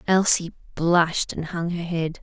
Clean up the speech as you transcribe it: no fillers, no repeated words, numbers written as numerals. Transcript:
Elsie blushed and hung her head.